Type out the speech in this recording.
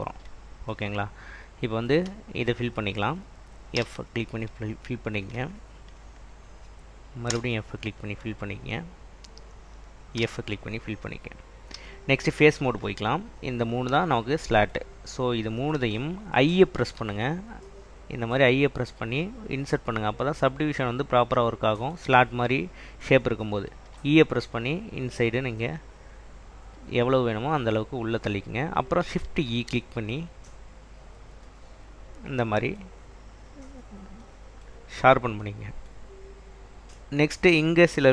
போகிறோம். ஓகேங்களா? இப்போ வந்து இதை ஃபில் பண்ணிக்கலாம். எஃப் கிளிக் பண்ணி ஃபில் பண்ணிக்கங்க. மறுபடியும் எஃப் கிளிக் பண்ணி ஃபில் பண்ணிக்கங்க. எஃப் கிளிக் பண்ணி ஃபில் பண்ணிக்கங்க. நெக்ஸ்ட்டு ஃபேஸ் மோடு போய்க்கலாம். இந்த 3 தான் நமக்கு ஸ்லாட்டு. ஸோ இது 3தையும் ஐயை ப்ரெஸ் பண்ணுங்கள். இந்த மாதிரி ஐயை ப்ரெஸ் பண்ணி இன்சர்ட் பண்ணுங்கள். அப்போ தான் சப்டிவிஷன் வந்து ப்ராப்பராக ஒர்க் ஆகும். ஸ்லாட் மாதிரி ஷேப் இருக்கும்போது ஈயை ப்ரெஸ் பண்ணி இன்சைடு நீங்கள் எவ்வளோ வேணுமோ அந்தளவுக்கு உள்ளே தள்ளிக்குங்க. அப்புறம் ஷிஃப்ட் இ கிளிக் பண்ணி இந்த மாதிரி ஷார்பன் பண்ணிக்கங்க. நெக்ஸ்ட்டு இங்கே சில